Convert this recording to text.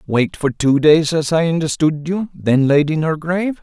Wait for 2 days, as I understood you, then laid in her grave?